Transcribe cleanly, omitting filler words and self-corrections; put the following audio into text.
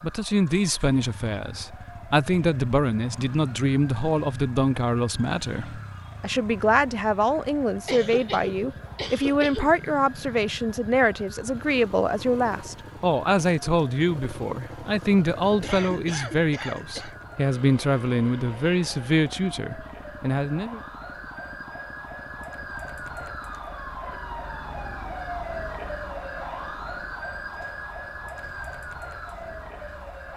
But touching these Spanish affairs, I think that the Baroness did not dream the whole of the Don Carlos matter. I should be glad to have all England surveyed by you, if you would impart your observations and narratives as agreeable as your last. Oh, as I told you before, I think the old fellow is very close. He has been traveling with a very severe tutor, and has never...